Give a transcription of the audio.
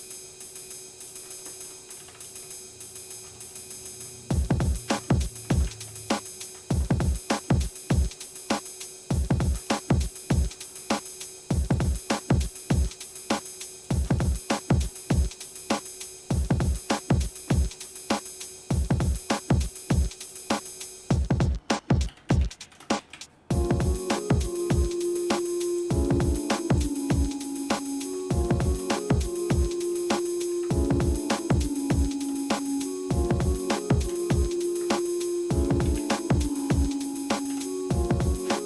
(no speech)